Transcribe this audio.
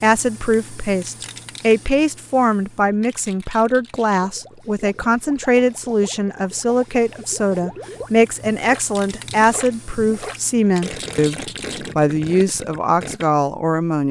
Acid-proof paste. A paste formed by mixing powdered glass with a concentrated solution of silicate of soda makes an excellent acid-proof cement by the use of oxgall or ammonia.